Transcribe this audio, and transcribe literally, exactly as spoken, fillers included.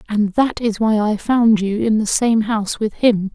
And that is why I found you in the same house with him.